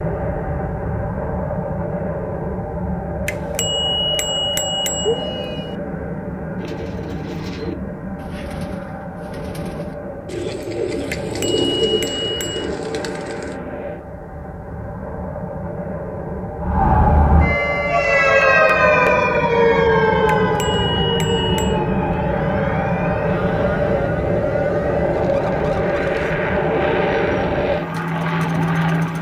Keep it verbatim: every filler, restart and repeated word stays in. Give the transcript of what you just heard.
(no speech)